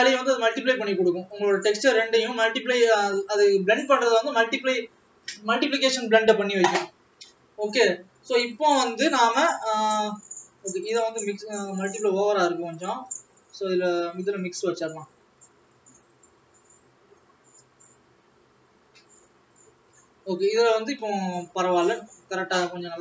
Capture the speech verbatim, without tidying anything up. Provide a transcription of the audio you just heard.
வந்து மல்டிப்ளை பண்ணி கொடுக்கும். உங்களோட டெக்ஸ்டர் ரெண்டையும் மல்டிப்ளை அது பிளெண்ட் பண்றது வந்து மல்டிப்ளை மல்டிப்ளிகேஷன் பிளெண்ட் பண்ணி வைக்கும். ஓகே, ஸோ இப்போ வந்து நாம ஓகே இதை வந்து மிக்ஸ் மல்டிப்ளை ஓவரா இருக்கு கொஞ்சம். ஸோ இதுல இதுல மிக்ஸ் வச்சிடலாம். ஓகே, இதுல வந்து இப்போ பரவாயில்ல, கரெக்டா கொஞ்சம்